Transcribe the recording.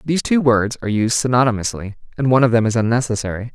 These two words are used synonymously, and one of them is unnecessary.